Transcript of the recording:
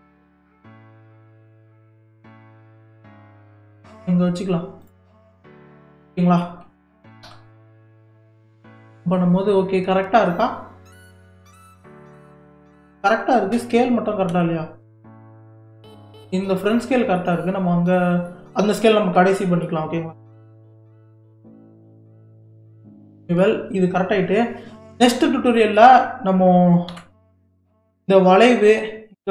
இங்கே வச்சுக்கலாம் ஓகேங்களா. பண்ணும்போது ஓகே கரெக்டாக இருக்கா? கரெக்டாக இருக்குது. ஸ்கேல் மட்டும் கரெக்டாக இல்லையா? இந்த ஃப்ரண்ட் ஸ்கேல் கரெக்டாக இருக்குது. நம்ம அங்கே அந்த ஸ்கேல் நம்ம கடைசி பண்ணிக்கலாம் ஓகேங்களா. வெல் இது கரெக்டாகிட்டு நெக்ஸ்ட் டுட்டோரியலில் நம்ம இந்த வளைவு